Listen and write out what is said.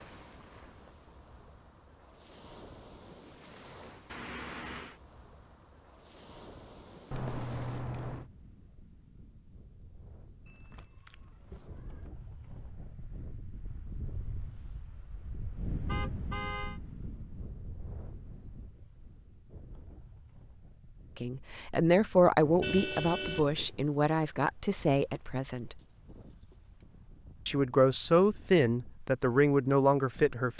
And therefore I won't beat about the bush in what I've got to say at present. She would grow so thin that the ring would no longer fit her